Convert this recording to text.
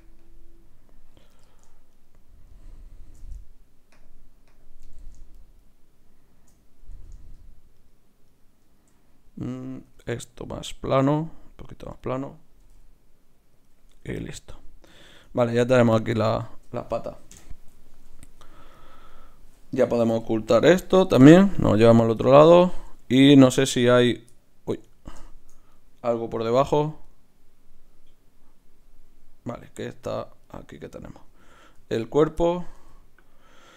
Esto más plano, un poquito más plano. Y listo. Vale, ya tenemos aquí la pata. Ya podemos ocultar esto también. Nos llevamos al otro lado. Y no sé si hay algo por debajo. Vale, que está aquí que tenemos el cuerpo.